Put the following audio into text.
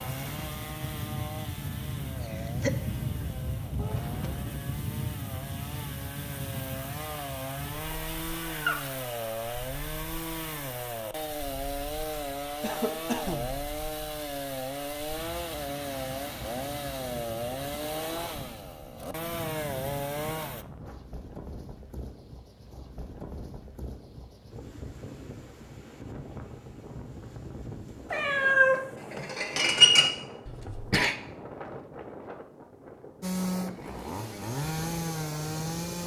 (no speech)